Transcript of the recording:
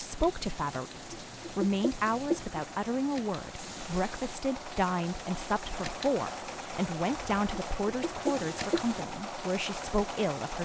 spoke to Favourite, remained hours without uttering a word, breakfasted, dined, and supped for 4, and went down to the porter's quarters for company, where she spoke ill of her